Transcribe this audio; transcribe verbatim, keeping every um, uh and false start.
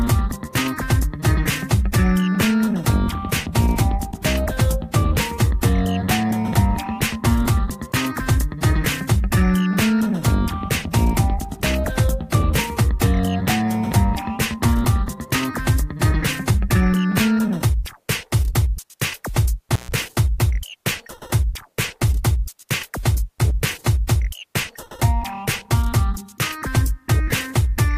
(no speech)